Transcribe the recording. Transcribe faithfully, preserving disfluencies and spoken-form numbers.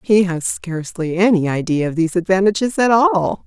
He has scarcely any idea of these advantages at all.